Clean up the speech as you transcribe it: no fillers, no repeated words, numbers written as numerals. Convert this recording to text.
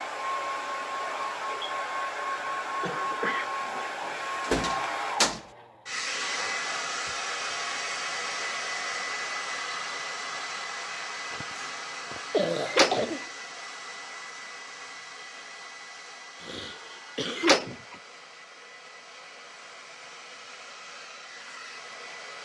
(no speech)